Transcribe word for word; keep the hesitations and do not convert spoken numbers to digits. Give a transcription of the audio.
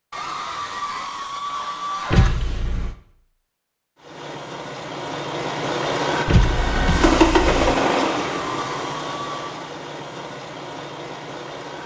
(no speech)